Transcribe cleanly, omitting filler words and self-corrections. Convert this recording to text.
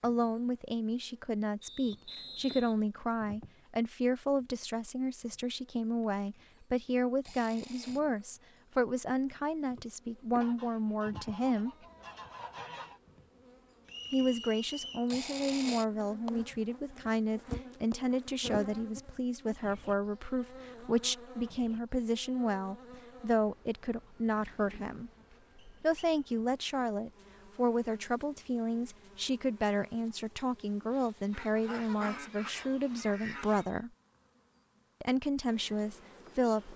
Alone with Amy she could not speak, she could only cry, and fearful of distressing her sister she came away. But here with Guy it was worse, for it was unkind not to speak one warm word to him. He was gracious only to Lady Morville, whom he treated with kindness, intended to show that he was pleased with her for a reproof which became her position well, though it could not hurt him. "No, thank you, let Charlotte," for with her troubled feelings she could better answer talking girls than parry the remarks of her shrewd observant brother. And contemptuous, Philip,